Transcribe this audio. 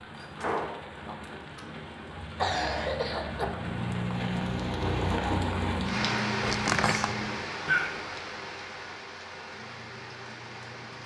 (no speech)